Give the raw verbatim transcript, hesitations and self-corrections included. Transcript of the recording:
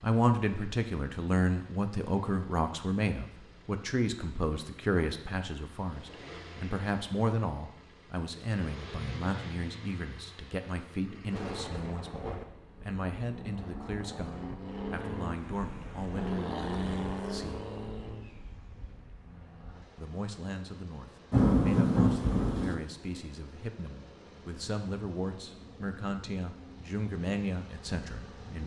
I wanted in particular to learn what the ochre rocks were made of, what trees composed the curious patches of forest, and perhaps more than all, I was animated by a mountaineer's eagerness to get my feet into the snow once more, and my head into the clear sky, after lying dormant all winter at the sea. The moist lands of the north, made up mostly of various species of hypnum, with some liverworts, mercantia, jungermannia, et cetera,